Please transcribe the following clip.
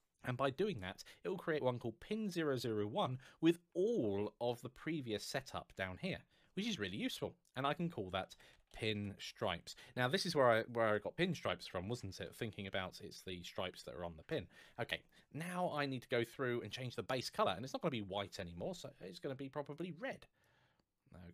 And by doing that, it will create one called pin 001 with all of the previous setup down here, which is really useful. And I can call that pin stripes. Now, this is where I got pin stripes from, wasn't it? Thinking about it's the stripes that are on the pin. Okay, now I need to go through and change the base color, and it's not going to be white anymore, so it's going to be probably red.